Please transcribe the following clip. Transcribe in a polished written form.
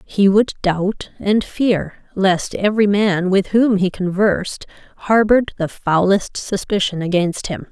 He would doubt and fear lest every man with whom he conversed harbored the foulest suspicion against him.